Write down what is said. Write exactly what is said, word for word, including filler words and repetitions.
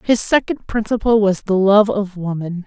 His second principle was the love of woman.